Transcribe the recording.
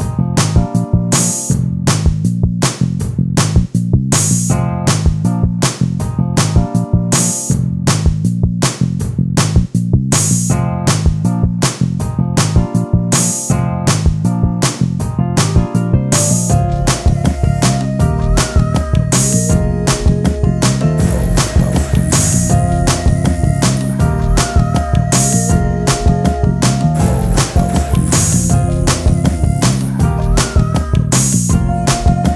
(no speech)